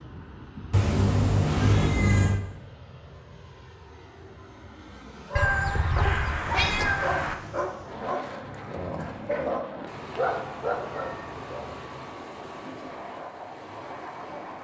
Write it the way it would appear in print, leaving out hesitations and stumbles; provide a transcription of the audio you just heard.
(no speech)